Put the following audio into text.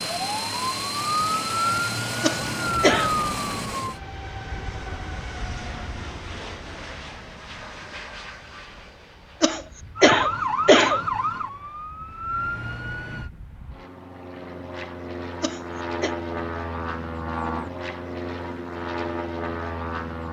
(no speech)